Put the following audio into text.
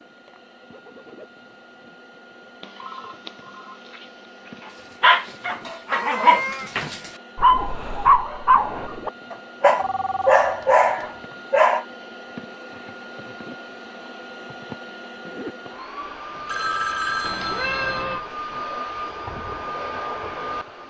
(no speech)